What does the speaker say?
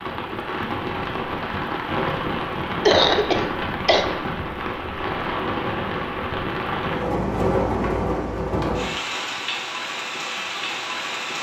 (no speech)